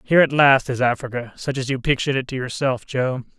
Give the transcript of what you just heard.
Here at last is Africa, such as you pictured it to yourself, Joe.